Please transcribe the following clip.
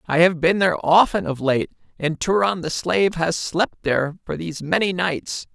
I have been there often of late, and Turon the slave has slept there for these many nights.